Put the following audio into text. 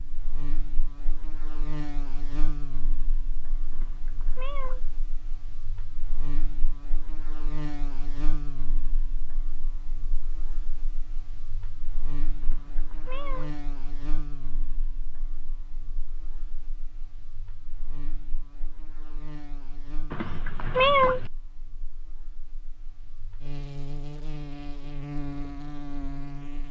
(no speech)